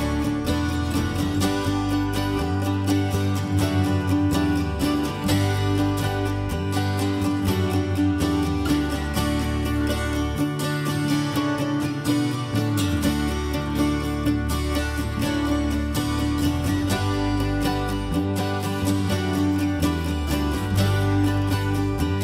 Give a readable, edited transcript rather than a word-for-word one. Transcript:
(no speech)